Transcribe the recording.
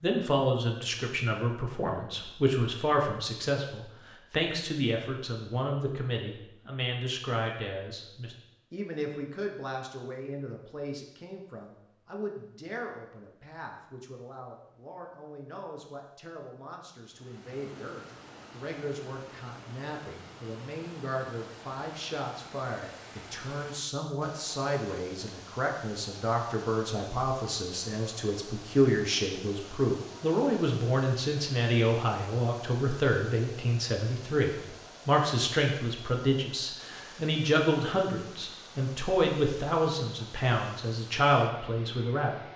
Then follows a description of her performance, which was far from successful, thanks to the efforts of one of the committee, a man described as Mr. Even if we could blast our way into the place it came from, I wouldn't dare open a path which would allow Lord only knows what terrible monsters to invade the earth. The regulars weren't caught napping. With a main guard heard 5 shots fired. It turned somewhat sideways, and the correctness of Dr. Bird's hypothesis as to its peculiar shape was proved. LeRoy was born in Cincinnati, Ohio, October 3rd, 1873. Marx's strength was prodigious, and he juggled hundreds and toyed with thousands of pounds as a child plays with a rabbit.